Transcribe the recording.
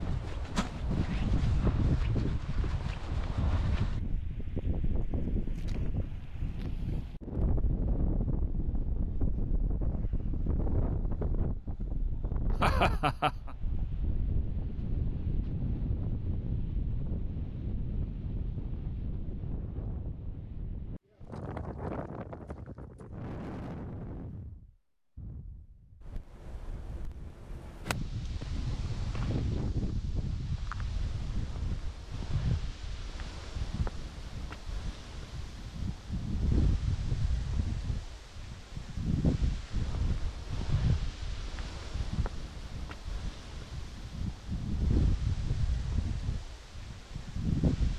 (no speech)